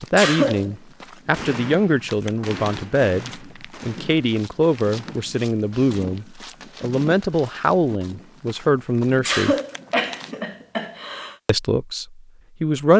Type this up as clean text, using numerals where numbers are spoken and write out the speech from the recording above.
That evening, after the younger children were gone to bed, and Katie and Clover were sitting in the blue room, a lamentable howling was heard from the nursery. Looks. He was running